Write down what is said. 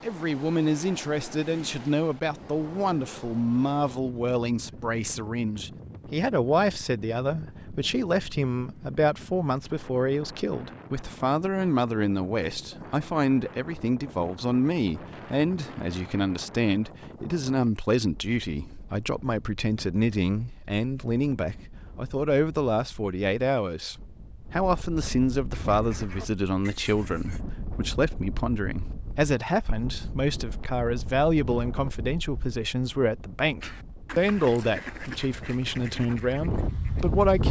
Every woman is interested and should know about the wonderful Marvel Whirling Spray Syringe. "He had a wife," said the other, "but she left him about 4 months before he was killed." With father and mother in the West, I find everything devolves on me, and, as you can understand, it is an unpleasant duty. I dropped my pretence at knitting, and, leaning back, I thought over the last 48 hours. How often the sins of the fathers are visited on the children, which left me pondering. As it happened, most of Kara's valuable and confidential possessions were at the bank. "And all that," the Chief Commissioner turned round. "But what I